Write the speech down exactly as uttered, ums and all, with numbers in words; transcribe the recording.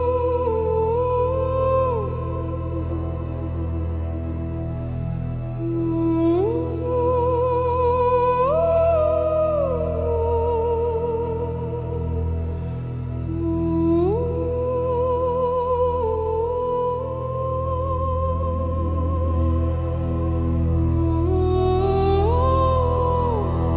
(no speech)